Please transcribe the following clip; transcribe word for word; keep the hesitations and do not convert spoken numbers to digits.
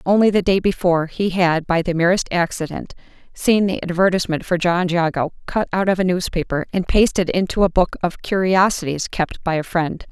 Only the day before, he had, by the merest accident, seen the advertisement for John Jago cut out of a newspaper and pasted into a book of curiosities kept by a friend.